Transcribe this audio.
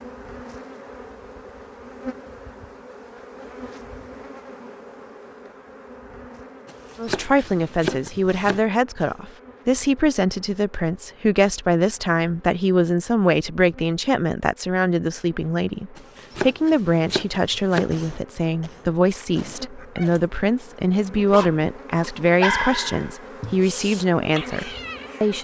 For most trifling offences he would have their heads cut off. This he presented to the prince, who guessed by this time that he was in some way to break the enchantment that surrounded the sleeping lady. Taking the branch, he touched her lightly with it, saying, the voice ceased, and though the prince, in his bewilderment, asked various questions, he received no answer.